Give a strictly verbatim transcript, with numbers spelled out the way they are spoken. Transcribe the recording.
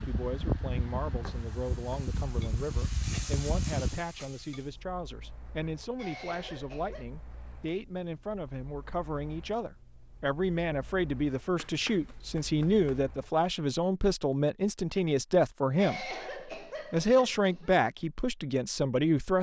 Two boys were playing marbles in the road along the Cumberland River, and one had a patch on the seat of his trousers. And in so many flashes of lightning, the eight men in front of him were covering each other, every man afraid to be the first to shoot, since he knew that the flash of his own pistol meant instantaneous death for him. As Hale shrank back, he pushed against somebody who thrust